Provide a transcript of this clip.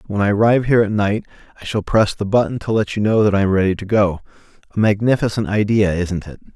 When I arrive here at night, I shall press the button to let you know that I am ready to go. A magnificent idea, isn't it?